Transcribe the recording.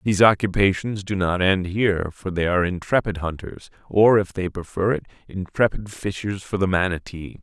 These occupations do not end here, for they are intrepid hunters, or, if they prefer it, intrepid fishers for the manatee.